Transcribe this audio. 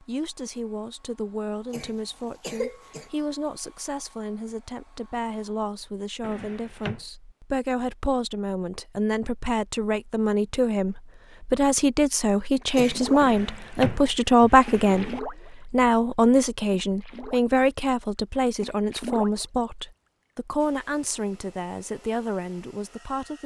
Used as he was to the world and to misfortune, he was not successful in his attempt to bear his loss with a show of indifference. Burgo had paused a moment, and then prepared to rake the money to him, but as he did so he changed his mind, and pushed it all back again, now, on this occasion, being very careful to place it on its former spot. The corner answering to theirs at the other end was the part of the